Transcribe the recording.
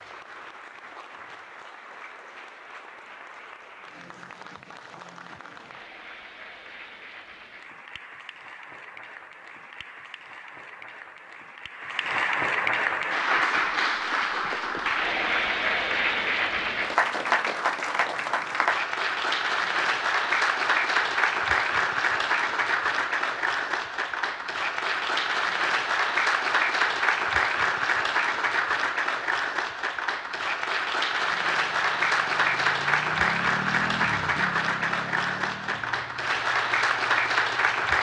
(no speech)